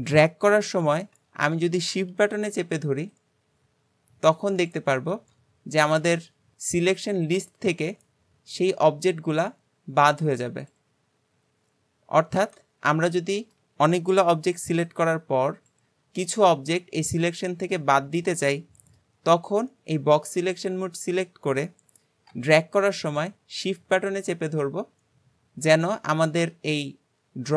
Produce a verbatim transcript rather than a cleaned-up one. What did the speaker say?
Drag করার সময় আমি যদি শিফট বাটনে চেপে ধরি তখন দেখতে পারবো যে আমাদের সিলেকশন লিস্ট থেকে সেই অবজেক্টগুলা বাদ হয়ে যাবে। অর্থাৎ আমরা যদি অনেকগুলো অবজেক্ট সিলেক্ট করার পর কিছু অবজেক্ট এই সিলেকশন থেকে বাদ দিতে চাই তখন এই বক্স সিলেকশন মোড সিলেক্ট করে ড্র্যাগ করার সময় শিফট বাটনে চেপে ধরব যেন আমাদের এই ড্র